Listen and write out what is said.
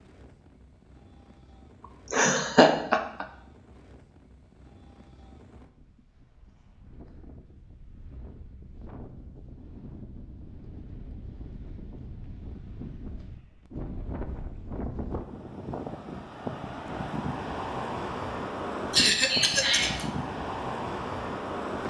(no speech)